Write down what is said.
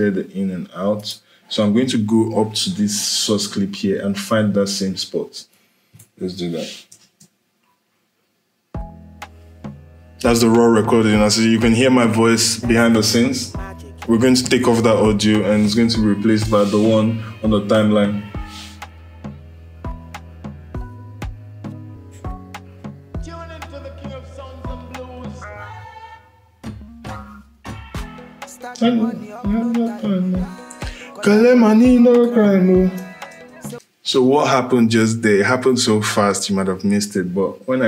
in and out. So I'm going to go up to this source clip here and find that same spot. Let's do that. That's the raw recording. As you can hear my voice behind the scenes. We're going to take off that audio and it's going to be replaced by the one on the timeline. So what happened just there? It happened so fast you might have missed it, but when I